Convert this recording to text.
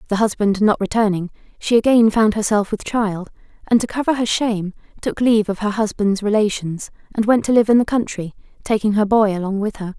The husband not returning, she again found herself with child, and to cover her shame, took leave of her husband's relations, and went to live in the country, taking her boy along with her.